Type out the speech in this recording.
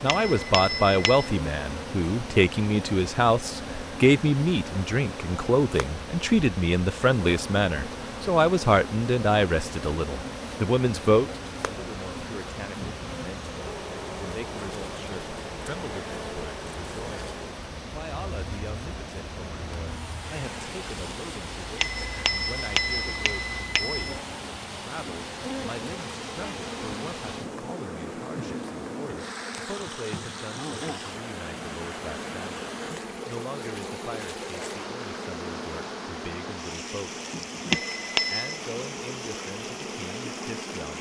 Now I was bought by a wealthy man, who, taking me to his house, gave me meat and drink and clothing, and treated me in the friendliest manner. So I was heartened, and I rested a little. The women's vote, a little more puritanical than the men's vote, to make the result sure, trembled at his word with joy. By Allah the Omnipotent, O my Lord, I have taken a loading to wait, and when I hear the word voyage, travel, my limbs tremble for what has befallen me of hardships and toils. Photoplays have done nothing to reunite the lower-class family. No longer is the fire escape the only summer resort for big and little folk. And going in with them to the king, who kissed young